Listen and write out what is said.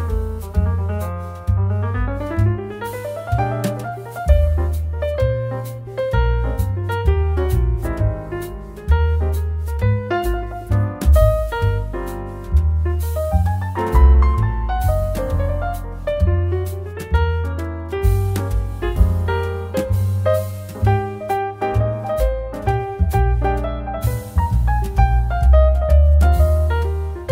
(no speech)